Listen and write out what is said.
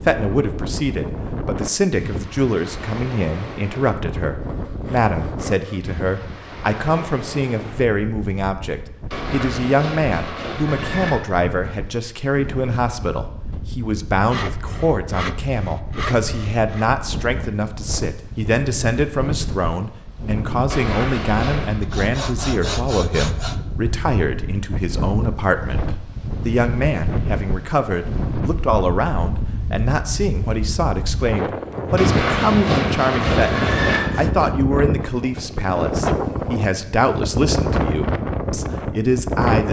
Fetnah would have proceeded, but the syndic of the jewellers coming in, interrupted her. "Madam," said he to her, "I come from seeing a very moving object. It is a young man, whom a camel driver had just carried to an hospital. He was bound with cords on the camel, because he had not strength enough to sit. He then descended from his throne, and causing only Ganem and the Grand Vizier follow him, retired into his own apartment. The young man, having recovered, looked all around, and not seeing what he sought, exclaimed, 'What has become of you, charming Fetnah? I thought you were in the Caliph's palace. He has doubtless listened to you. It is I,